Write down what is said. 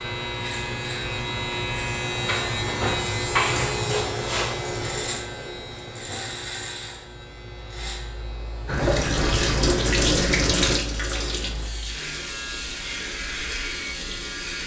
(no speech)